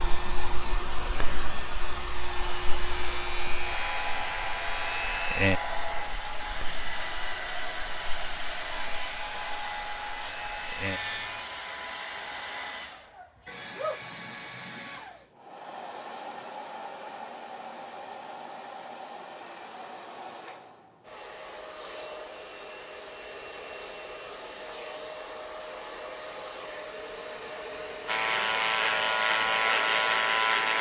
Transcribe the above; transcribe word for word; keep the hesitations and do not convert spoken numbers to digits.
And and